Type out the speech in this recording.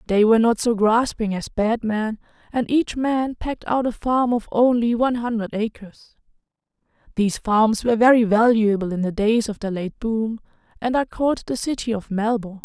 They were not so grasping as Batman, and each man pegged out a farm of only 100 acres. These farms were very valuable in the days of the late boom, and are called the City of Melbourne.